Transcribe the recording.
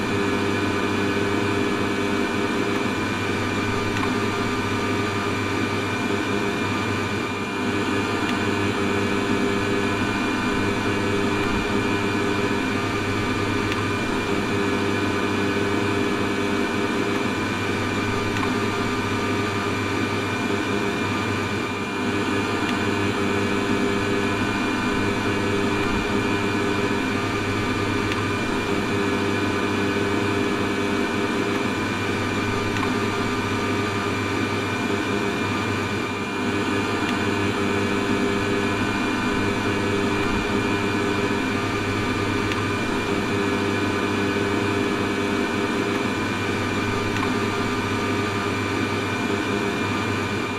(no speech)